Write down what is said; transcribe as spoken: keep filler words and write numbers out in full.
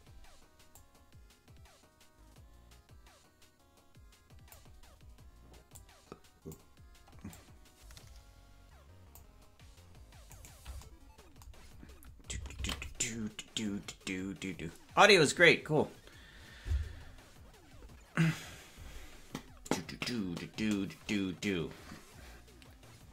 Do, do, do, do, do. Audio is great, cool. do, do, do, do, do, do.